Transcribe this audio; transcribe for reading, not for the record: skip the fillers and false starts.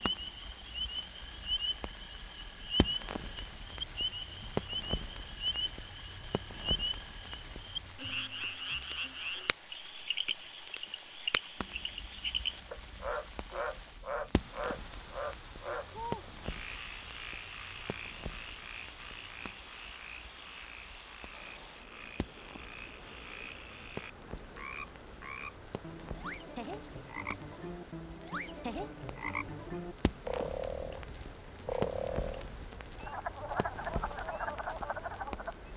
(no speech)